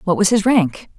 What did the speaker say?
What was his rank?